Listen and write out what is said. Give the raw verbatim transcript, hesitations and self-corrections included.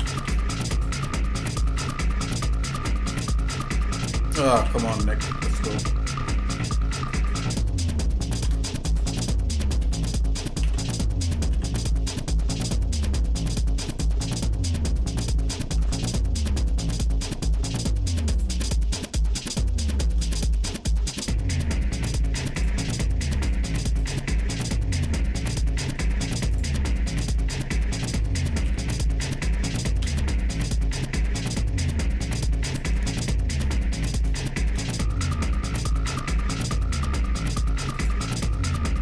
Oh, come on, Nick. Let's go.